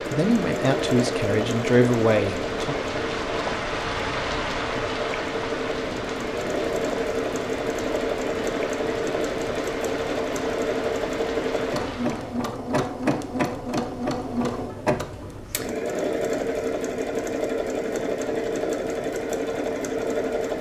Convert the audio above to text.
Then he went out to his carriage and drove away.